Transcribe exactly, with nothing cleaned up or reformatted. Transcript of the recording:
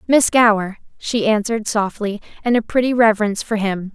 "Miss Gower," she answered softly, and a pretty reverence for him.